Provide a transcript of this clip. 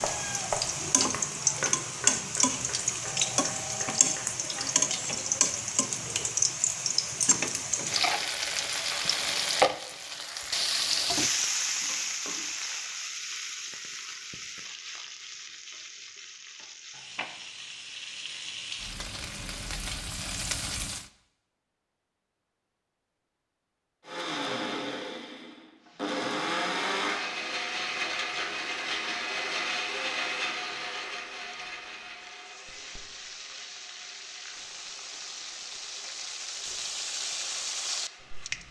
(no speech)